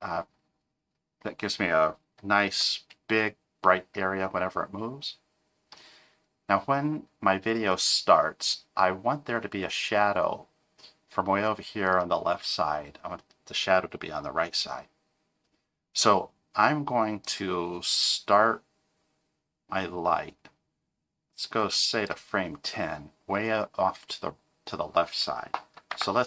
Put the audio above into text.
that gives me a nice, big, bright area whenever it moves. Now when my video starts, I want there to be a shadow from way over here on the left side. I want the shadow to be on the right side. So I'm going to start my light. Let's go say to frame 10, way off to the left side. So